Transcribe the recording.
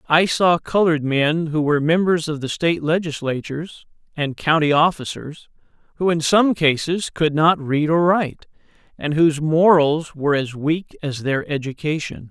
I saw colored men who were members of the state legislatures and county officers who in some cases could not read or write, and whose morals were as weak as their education.